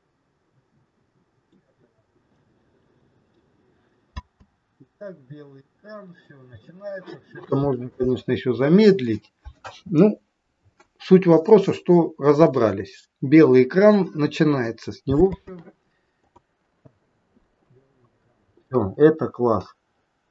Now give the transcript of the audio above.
Так, белый экран, все начинается. Все это можно, конечно, еще замедлить. Ну, суть вопроса, что разобрались. Белый экран начинается с него. Все, это класс.